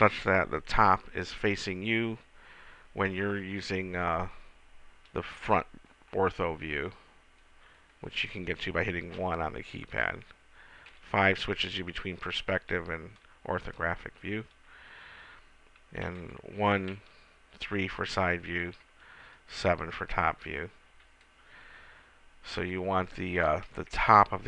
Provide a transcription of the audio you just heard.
such that the top is facing you when you're using the front ortho view, which you can get to by hitting 1 on the keypad. 5 switches you between perspective and orthographic view, and 1, 3 for side view, 7 for top view. So you want the top of